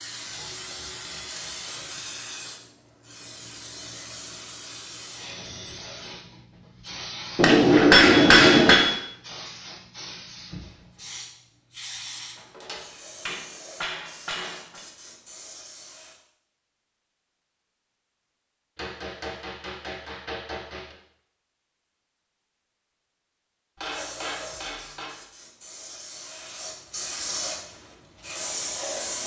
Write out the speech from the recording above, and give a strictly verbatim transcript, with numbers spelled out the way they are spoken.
(no speech)